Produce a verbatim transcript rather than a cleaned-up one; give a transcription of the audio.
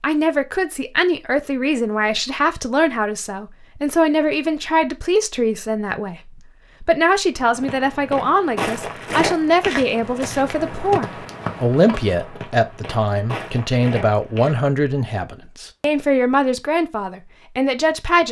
I never could see any earthly reason why I should have to learn how to sew, and so I never even tried to please Teresa in that way. But now she tells me that if I go on like this, I shall never be able to sew for the poor. Olympia, at the time, contained about one hundred inhabitants. Named for your mother's grandfather, and that Judge Paget